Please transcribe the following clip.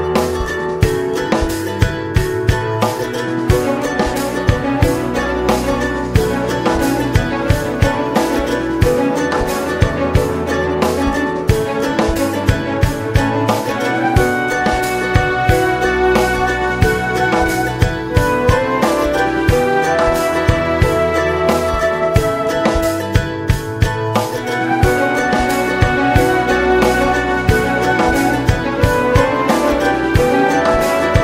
(no speech)